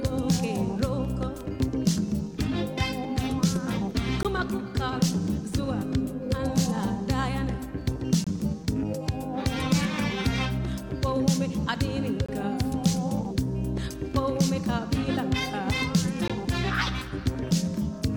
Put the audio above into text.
(no speech)